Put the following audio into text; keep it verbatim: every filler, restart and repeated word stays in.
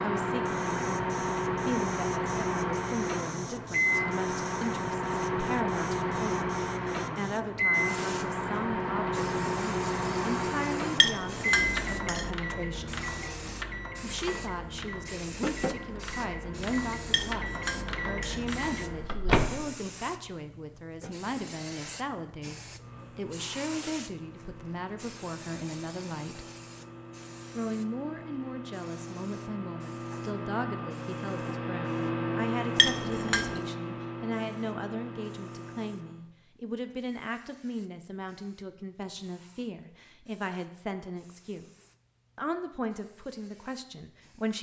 I'm seeking a feeling that accepts your singular indifference to domestic interests as paramount in your own, and other times wants of some object of your own, entirely beyond the reach of my penetration. If she thought she was getting any particular prize in young Doctor's love, or if she imagined that he was still as infatuated with her as he might have been in his salad days, it was surely their duty to put the matter before her in another light. Growing more and more jealous moment by moment, still doggedly he held his ground. I had accepted his invitation, and I had no other engagement to claim me. It would have been an act of meanness amounting to a confession of fear, if I had sent an excuse. On the point of putting the question, when she